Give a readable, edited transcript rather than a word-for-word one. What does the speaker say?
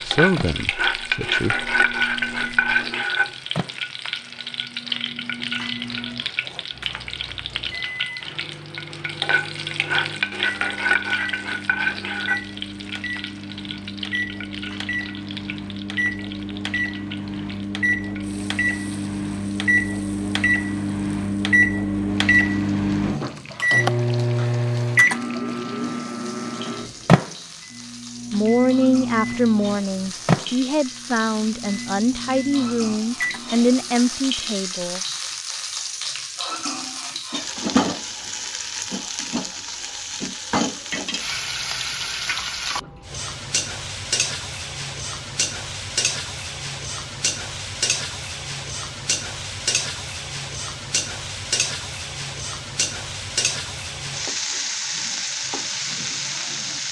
So then, said she, morning after morning, he had found an untidy room and an empty table.